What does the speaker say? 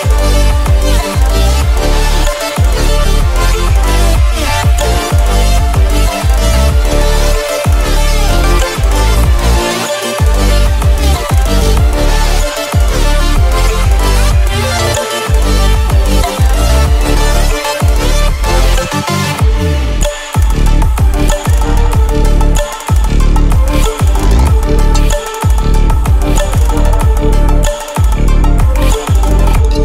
(no speech)